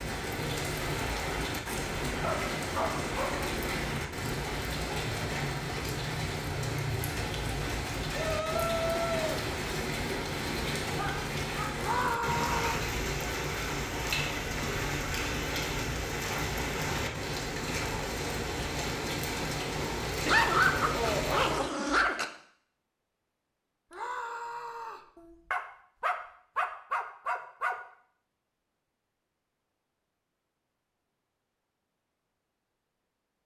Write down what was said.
(no speech)